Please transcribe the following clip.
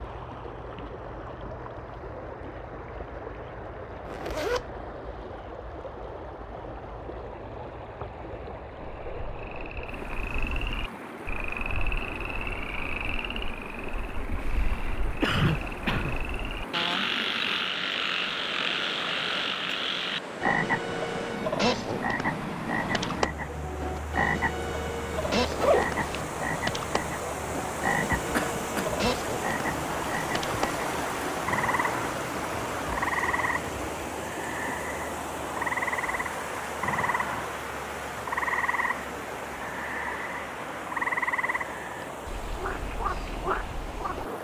(no speech)